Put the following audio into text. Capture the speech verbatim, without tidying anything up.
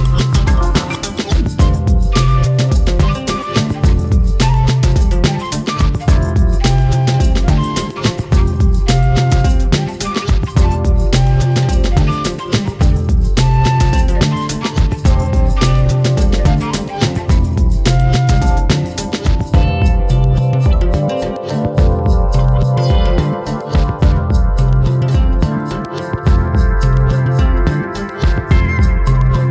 (no speech)